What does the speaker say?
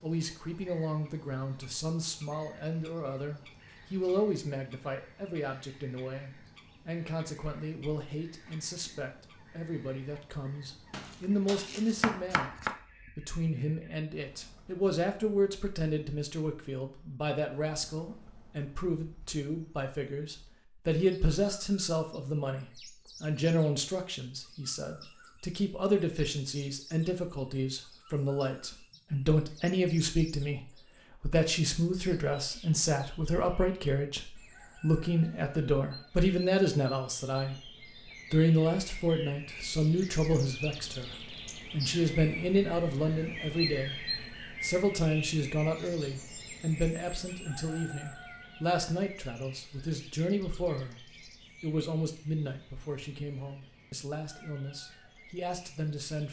always creeping along the ground to some small end or other. He will always magnify every object in the way, and consequently will hate and suspect everybody that comes in the most innocent manner between him and it. It was afterwards pretended to Mr. Wickfield by that rascal, and proved too by figures, that he had possessed himself of the money, on general instructions, he said, to keep other deficiencies and difficulties from the light. And don't any of you speak to me. With that she smoothed her dress and sat with her upright carriage, looking at the door. But even that is not all, said I. During the last fortnight some new trouble has vexed her, and she has been in and out of London every day. Several times she has gone out early, and been absent until evening. Last night, Traddles, with his journey before her, it was almost midnight before she came home. His last illness, he asked them to send